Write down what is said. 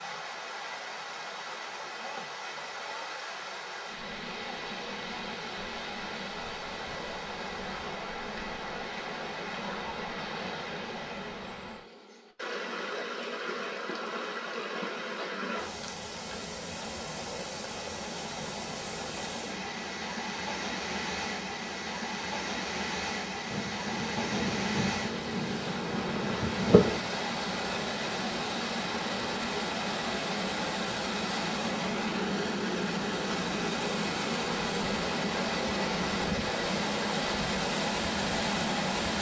(no speech)